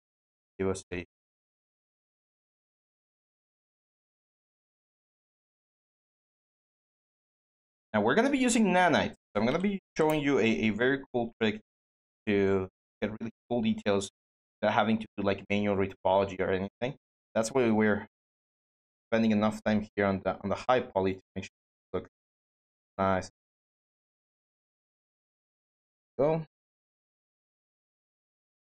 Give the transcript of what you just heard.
USA Now we're going to be using nanites. I'm going to be showing you a very cool trick to get really cool details without having to do like manual retopology or anything. That's why we're spending enough time here on the high poly to make sure it looks nice. Go.